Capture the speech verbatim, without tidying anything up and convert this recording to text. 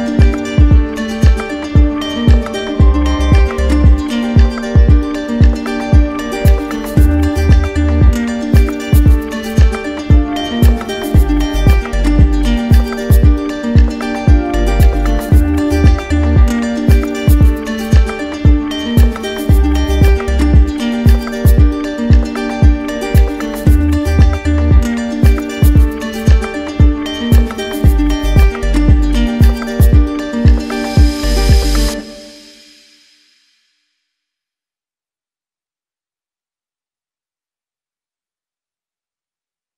(no speech)